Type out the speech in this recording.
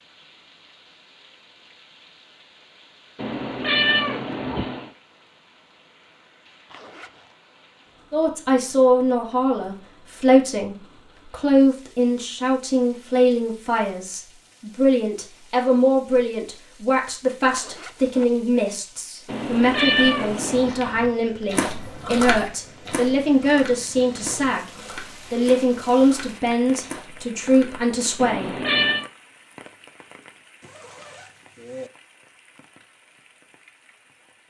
Thought I saw Norhala floating, clothed in shouting, flailing fires. Brilliant, ever more brilliant, waxed the fast-thickening mists. The metal people seemed to hang limply, inert. The living girders seemed to sag, the living columns to bend, to droop and to sway.